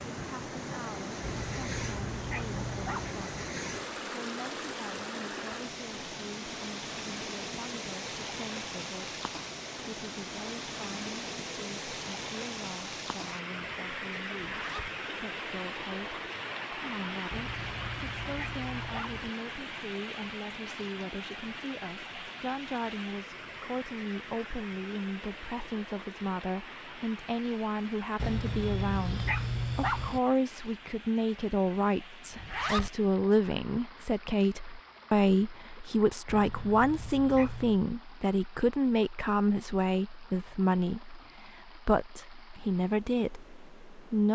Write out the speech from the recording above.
Capital extraction solutions. For medical researchers and investigators to change the book, it is very fun to see a hero dying for being rude. That's so fake. Come on, rabbit. Let's go stand under the maple tree and let her see whether she can see us. John Jardine was courting me openly in the presence of his mother and anyone who happened to be around. "Of course we could make it all right as to a living," said Kate. "Way he would strike one single thing that he couldn't make come his way with money. But he never did." "No.